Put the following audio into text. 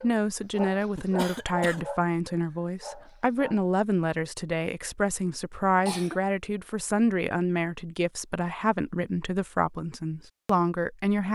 "No," said Janetta, with a note of tired defiance in her voice. "I've written 11 letters today, expressing surprise and gratitude for sundry unmerited gifts, but I haven't written to the Froplinsons longer, and you're